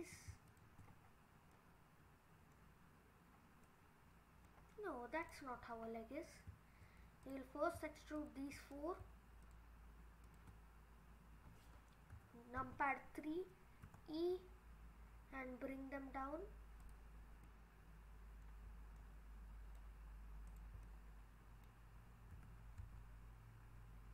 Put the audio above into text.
No, that's not how a leg is. We will first extrude these 4. Numpad 3, E, and bring them down.